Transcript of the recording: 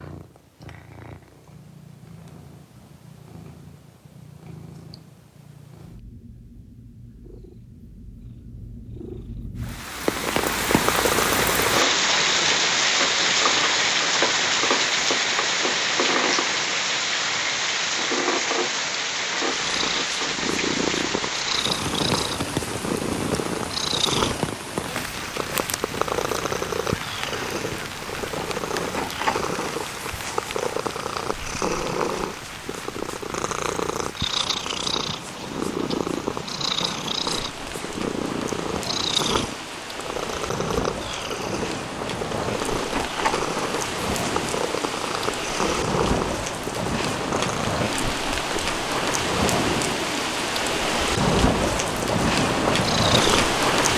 (no speech)